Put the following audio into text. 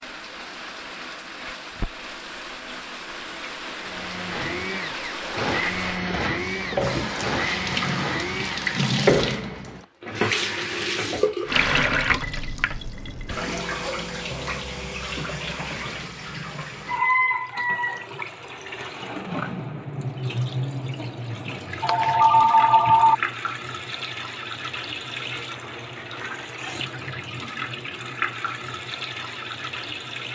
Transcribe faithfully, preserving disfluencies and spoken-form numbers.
(no speech)